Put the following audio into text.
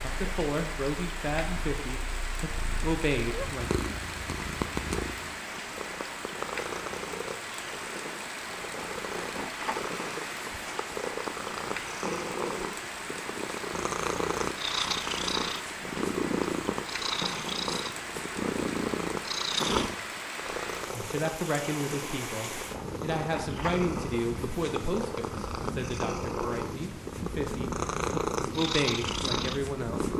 Up to 4. Rosie's fat and 50. We'll bathe. I should have to reckon with his people. Did I have some writing to do before the post goes? Said the doctor politely. 50. We'll bathe like everyone else.